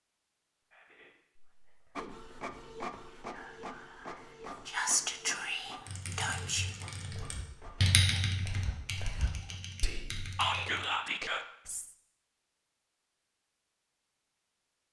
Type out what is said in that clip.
Just a dream, don't you? Angelatica.